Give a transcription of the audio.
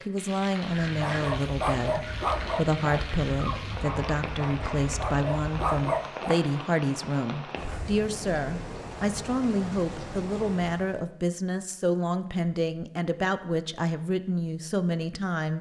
He was lying on a narrow little bed with a hard pillow that the doctor replaced by one from Lady Hardy's room. Dear Sir, I strongly hope the little matter of business so long pending and about which I have written you so many times